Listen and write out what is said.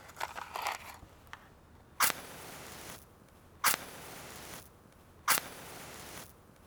(no speech)